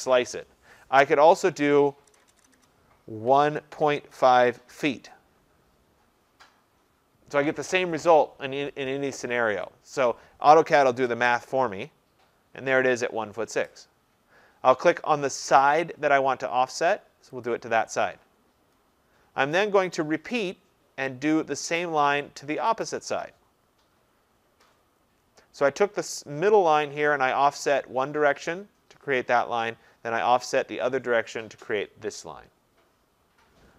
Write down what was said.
slice it. I could also do 1.5 feet. So I get the same result in any scenario. So AutoCAD will do the math for me, and there it is at 1'6". I'll click on the side that I want to offset, so we'll do it to that side. I'm then going to repeat and do the same line to the opposite side. So I took this middle line here and I offset one direction to create that line, then I offset the other direction to create this line.